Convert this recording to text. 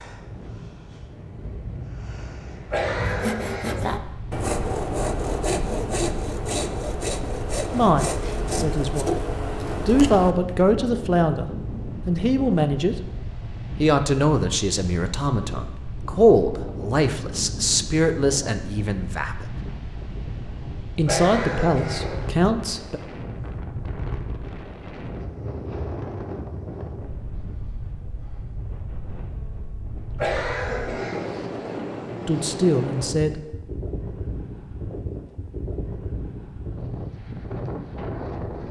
"Mine," said his wife. "Do thou but go to the flounder, and he will manage it." He ought to know that she is a mere automaton, cold, lifeless, spiritless, and even vapid. Inside the palace, counts... stood still and said,